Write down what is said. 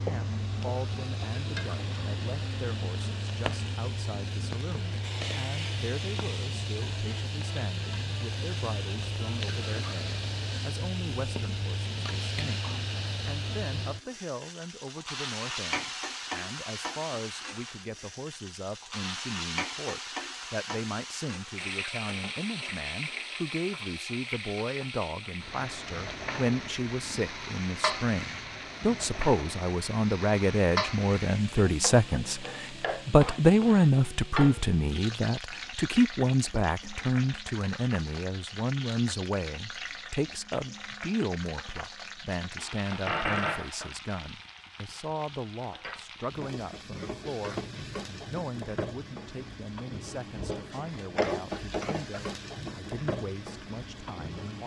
camp, Baldwin and the judge had left their horses just outside the saloon, and there they were, still patiently standing, with their bridles thrown over their heads, as only western horses will stand, and then up the hill and over to the north end, and as far as we could get the horses up into Moon Court, that they might sing to the Italian image man who gave Lucy the boy and dog in plaster when she was sick in the spring. Don't suppose I was on the ragged edge more than 30 seconds, but they were enough to prove to me that to keep one's back turned to an enemy as one runs away takes a deal more pluck than to stand up and face his gun. I saw the lot struggling up from the floor, and knowing that it wouldn't take them many seconds to find their way out through the window, I didn't waste much time in